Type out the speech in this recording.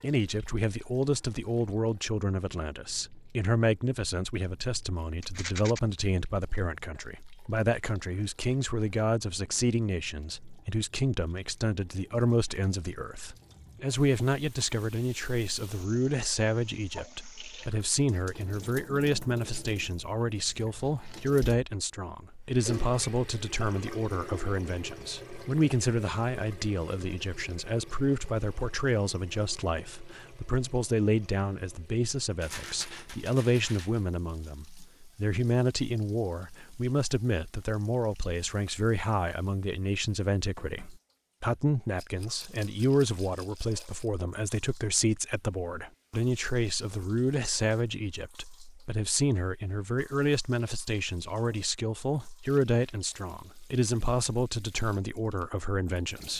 In Egypt, we have the oldest of the Old World children of Atlantis. In her magnificence, we have a testimony to the development attained by the parent country. By that country whose kings were the gods of succeeding nations, and whose kingdom extended to the uttermost ends of the earth. As we have not yet discovered any trace of the rude, savage Egypt, but have seen her in her very earliest manifestations already skillful, erudite, and strong, it is impossible to determine the order of her inventions. When we consider the high ideal of the Egyptians as proved by their portrayals of a just life, the principles they laid down as the basis of ethics, the elevation of women among them, their humanity in war, we must admit that their moral place ranks very high among the nations of antiquity. Cotton, napkins, and ewers of water were placed before them as they took their seats at the board. Any trace of the rude, savage Egypt, but have seen her in her very earliest manifestations already skillful, erudite, and strong. It is impossible to determine the order of her inventions.